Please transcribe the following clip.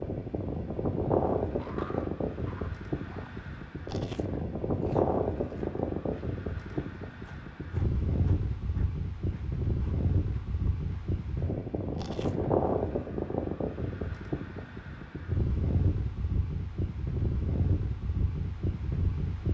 (no speech)